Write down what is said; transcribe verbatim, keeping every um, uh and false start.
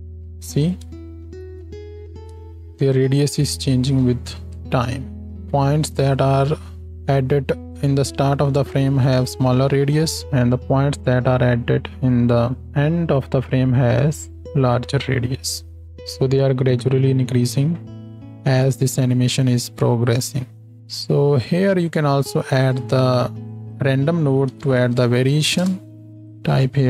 See, their radius is changing with time. Points that are added in the start of the frame have smaller radius, and the points that are added in the end of the frame has larger radius. So they are gradually increasing as this animation is progressing. So here you can also add the random node to add the variation. Type here